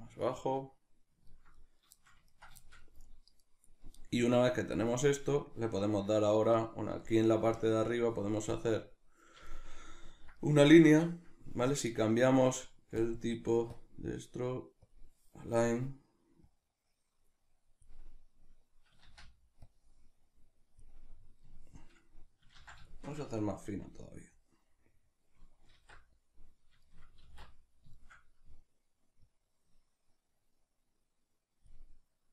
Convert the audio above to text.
Más abajo. Y una vez que tenemos esto, le podemos dar ahora, aquí en la parte de arriba podemos hacer una línea, ¿vale? Si cambiamos el tipo de stroke, align, vamos a hacer más fino todavía.